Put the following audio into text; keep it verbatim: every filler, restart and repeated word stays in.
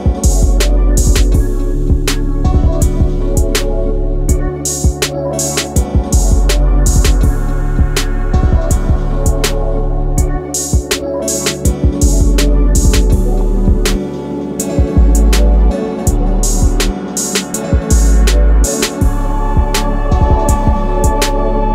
(no speech)